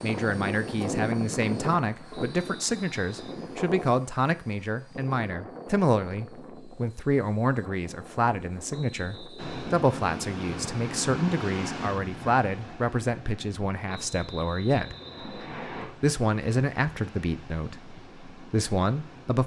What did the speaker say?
Major and minor keys having the same tonic, but different signatures, should be called tonic major and minor. Similarly, when 3 or more degrees are flatted in the signature, double flats are used to make certain degrees already flatted represent pitches 1/2 step lower yet. This one is an after the beat note. This one, a before